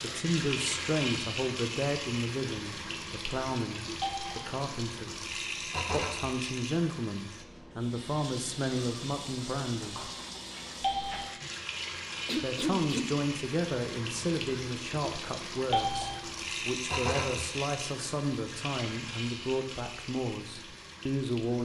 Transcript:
The timbers strain to hold the dead and the living, the ploughmen, the carpenters, the fox-hunting gentlemen, and the farmers smelling of mutton brandy. Their tongues join together in syllabing the sharp-cut words, which forever slice asunder time and the broad-backed moors.